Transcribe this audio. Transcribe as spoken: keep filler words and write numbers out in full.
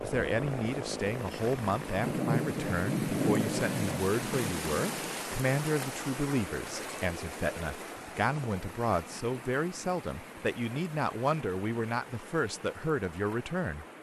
Was there any need of staying a whole month after my return before you sent me word where you were? Commander of the True Believers, answered Fetnah, Ganem went abroad so very seldom that you need not wonder we were not the first that heard of your return.